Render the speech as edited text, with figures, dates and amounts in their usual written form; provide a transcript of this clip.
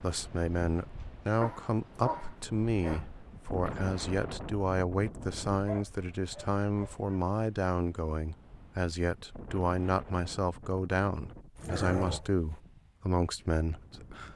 Thus may men now come up to me, for as yet do I await the signs that it is time for my down-going. As yet do I not myself go down, as I must do amongst men.